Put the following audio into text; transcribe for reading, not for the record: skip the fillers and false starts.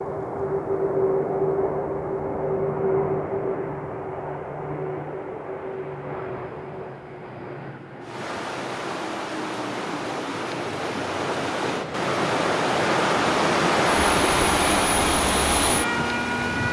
(no speech)